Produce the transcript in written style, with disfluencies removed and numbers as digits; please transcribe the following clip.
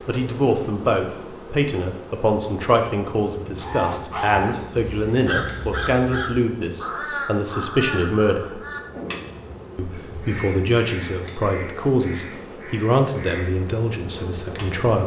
but he divorced them both, Paetina upon some trifling cause of disgust, and Urgulanilla for scandalous lewdness and the suspicion of murder. Before the judges of private causes, he granted them the indulgence of a second trial.